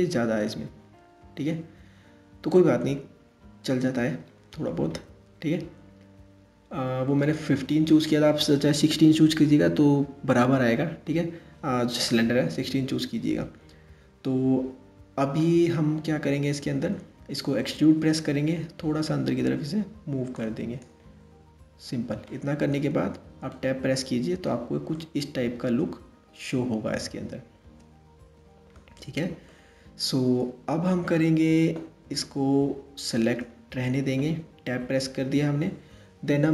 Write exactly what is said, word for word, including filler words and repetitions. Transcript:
ज़्यादा है इसमें, ठीक है। तो कोई बात नहीं, चल जाता है थोड़ा बहुत, ठीक है। आ, वो मैंने फिफ्टीन चूज़ किया था, आप चाहे सिक्सटीन चूज़ कीजिएगा तो बराबर आएगा, ठीक है। जो सिलेंडर है सिक्सटीन चूज़ कीजिएगा। तो अभी हम क्या करेंगे, इसके अंदर इसको एक्सट्रूड प्रेस करेंगे, थोड़ा सा अंदर की तरफ इसे मूव कर देंगे, सिंपल। इतना करने के बाद आप टैप प्रेस कीजिए तो आपको कुछ इस टाइप का लुक शो होगा इसके अंदर, ठीक है। सो अब हम करेंगे, इसको सेलेक्ट रहने देंगे, टैप प्रेस कर दिया हमने। देन हम